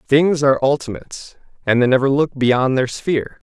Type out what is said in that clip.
Things are ultimates, and they never look beyond their sphere.